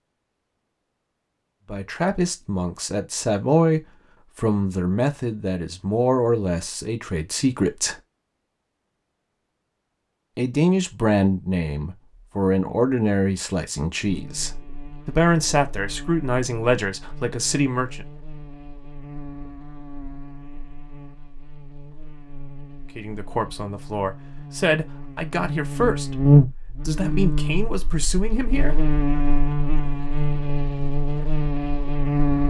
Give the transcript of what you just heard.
by Trappist monks at Savoy from their method that is more or less a trade secret. A Danish brand name for an ordinary slicing cheese. The Baron sat there scrutinizing ledgers like a city merchant. Locating the corpse on the floor, said, "I got here first. Does that mean Cain was pursuing him here?"